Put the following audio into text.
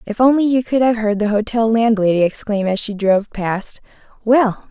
If only you could have heard the hotel landlady exclaim as she drove past, "Well,